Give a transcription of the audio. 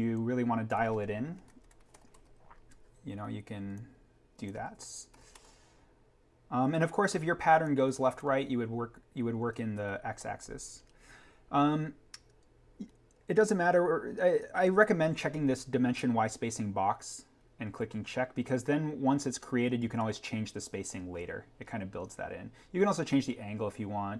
you really want to dial it in, you know, you can do that. And of course, if your pattern goes left, right, you would work in the x-axis. It doesn't matter. I recommend checking this dimension Y spacing box and clicking check, because then once it's created, you can always change the spacing later. It kind of builds that in. You can also change the angle if you want.